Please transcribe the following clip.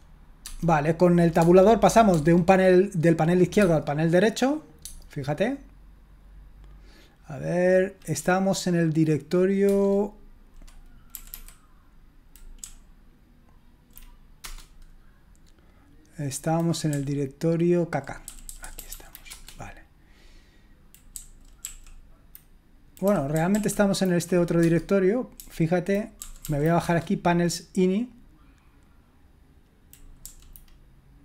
Vale, con el tabulador pasamos de un panel, del panel izquierdo al panel derecho. Fíjate. A ver, estamos en el directorio... Estábamos en el directorio caca. Aquí estamos. Vale. Bueno, realmente estamos en este otro directorio. Fíjate, me voy a bajar aquí panels ini.